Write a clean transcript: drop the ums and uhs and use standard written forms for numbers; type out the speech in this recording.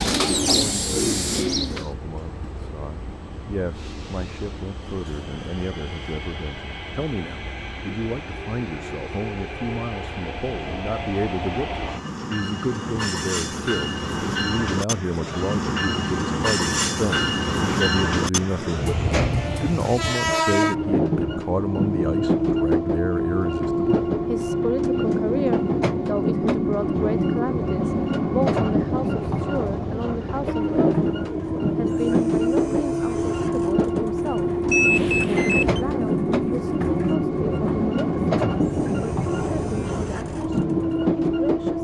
Yes, my ship went further than any other has ever been. Tell me now, would you like to find yourself only a few miles from the pole and not be able to get to it? It is a good thing the bear is killed. If you leave him out here much longer, he will get his heart in his stone. We shall be able to do nothing with him. Didn't Altamont say that he had got caught among the ice and dragged there irresistibly? His political career, though it had brought great calamities, both on the House of Stuart and on the House of Norfolk, has been by no means unforgivable to himself. His exile was too costly for the monarchy, but certain for the accession of his gracious